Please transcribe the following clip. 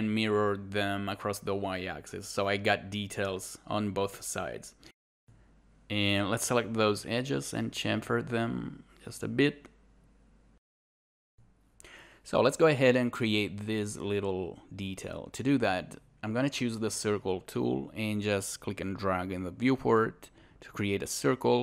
and mirrored them across the y-axis, so I got details on both sides. And let's select those edges and chamfer them just a bit. So let's go ahead and create this little detail. To do that, I'm going to choose the circle tool and just click and drag in the viewport to create a circle.